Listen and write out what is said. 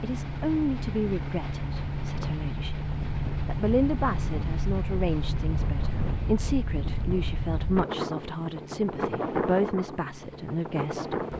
It is only to be regretted, said her ladyship, that Belinda Bassett has not arranged things better. In secret, Lucy felt much soft-hearted sympathy for both Miss Bassett and her guest.